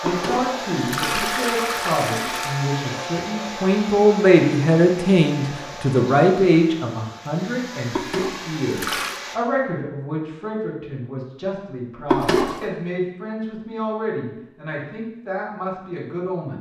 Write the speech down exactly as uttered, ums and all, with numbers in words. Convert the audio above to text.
Before two, the people of college in which a certain quaint old lady had attained to the ripe age of a hundred and fifty years, a record of which Fredericton was justly proud. She has made friends with me already, and I think that must be a good omen.